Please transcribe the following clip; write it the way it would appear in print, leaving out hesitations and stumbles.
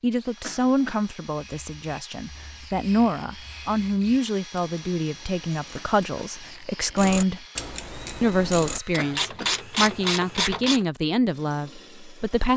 Edith looked so uncomfortable at this suggestion that Nora, on whom usually fell the duty of taking up the cudgels, exclaimed, "Universal experience, marking not the beginning of the end of love, but the